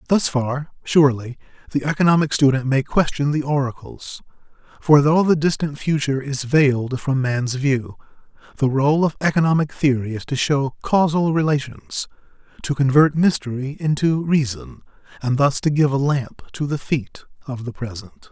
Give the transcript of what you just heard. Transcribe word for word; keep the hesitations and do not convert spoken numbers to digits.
Thus far, surely, the economic student may question the oracles. For though the distant future is veiled from man's view, the role of economic theory is to show causal relations, to convert mystery into reason, and thus to give a lamp to the feet of the present.